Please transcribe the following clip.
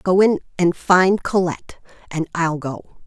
Go in and find Colette, and I'll go.